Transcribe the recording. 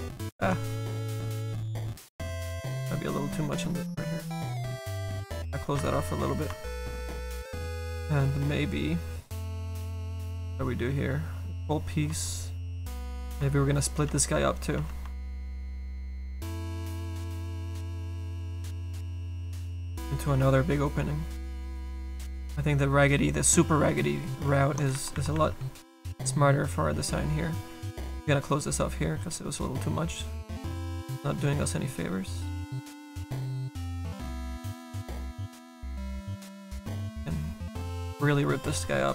Might be a little too much in right here. I close that off for a little bit. And maybe what do we do here? Whole piece. Maybe we're gonna split this guy up too. Into another big opening. I think the super raggedy route is a lot smarter for our design here. I'm gonna close this off here because it was a little too much. Not doing us any favors. And really rip this guy up.